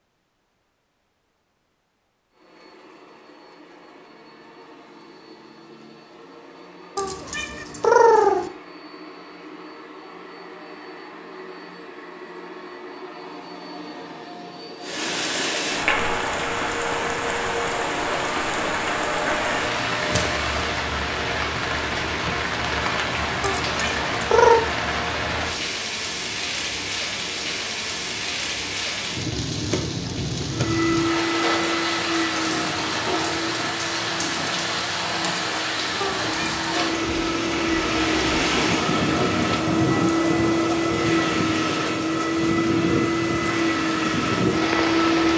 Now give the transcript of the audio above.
(no speech)